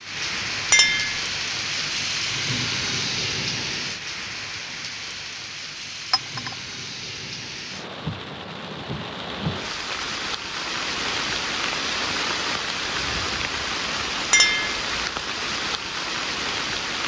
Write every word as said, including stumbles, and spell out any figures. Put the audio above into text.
(no speech)